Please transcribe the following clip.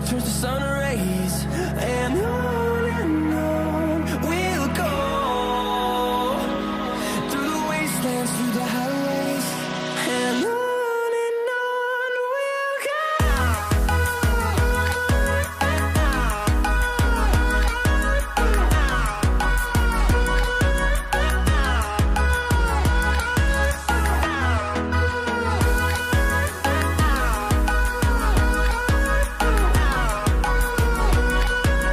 turns to sun rays, and on we'll go, through the wastelands, through the highways, and on we'll go.